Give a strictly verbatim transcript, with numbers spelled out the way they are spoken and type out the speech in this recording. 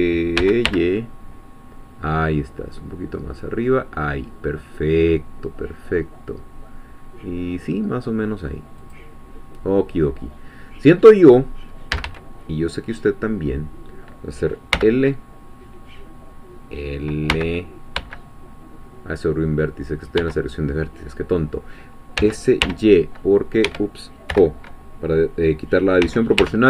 Y. Ahí estás, un poquito más arriba. Ahí, perfecto, perfecto. Y sí, más o menos ahí. Okidoki. Siento yo, y yo sé que usted también, va a hacer L, L. Ah, se abrió un vértice, que estoy en la selección de vértices, qué tonto. S, Y, porque, ups, O, para eh, quitar la división proporcional.